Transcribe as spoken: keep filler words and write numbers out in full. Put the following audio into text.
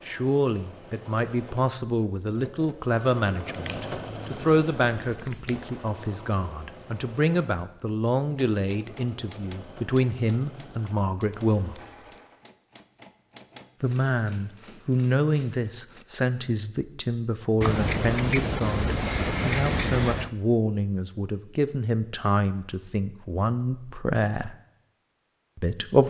Surely it might be possible, with a little clever management, to throw the banker completely off his guard, and to bring about the long-delayed interview between him and Margaret Wilmot. The man who, knowing this, sent his victim before an offended God without so much warning as would have given him time to think one prayer. Bit of